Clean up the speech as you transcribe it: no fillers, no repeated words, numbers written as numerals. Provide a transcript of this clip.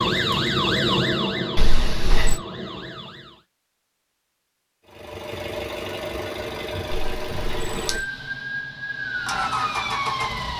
(no speech)